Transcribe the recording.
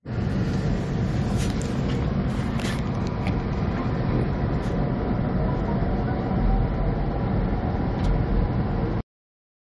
(no speech)